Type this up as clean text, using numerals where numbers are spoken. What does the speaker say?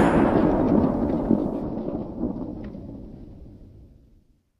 (no speech)